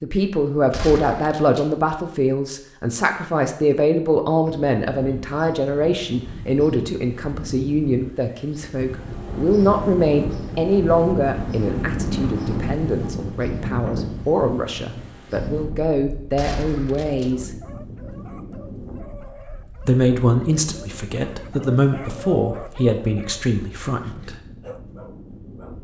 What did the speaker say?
The people who have poured out their blood on the battlefields and sacrificed the available armed men of an entire generation in order to encompass a union with their kinsfolk will not remain any longer in an attitude of dependence on great powers or on Russia, but will go their own ways. They made one instantly forget that the moment before he had been extremely frightened.